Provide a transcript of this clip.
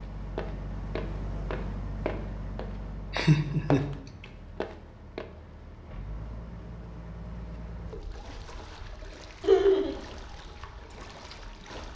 (no speech)